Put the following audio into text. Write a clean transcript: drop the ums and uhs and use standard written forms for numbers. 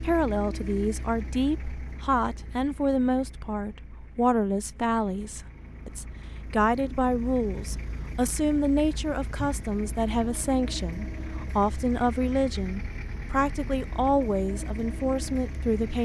Parallel to these are deep, hot, and for the most part, waterless valleys. It's guided by rules, assume the nature of customs that have a sanction, often of religion, practically always of enforcement through the